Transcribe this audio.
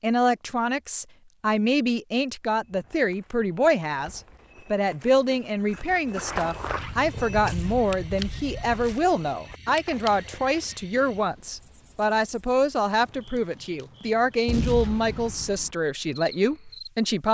In electronics, I maybe ain't got the theory Pretty Boy has, but at building and repairing the stuff I've forgotten more than he ever will know. I can draw twice to your once, but I suppose I'll have to prove it to you. The Archangel Michael's sister if she'd let you, and she'd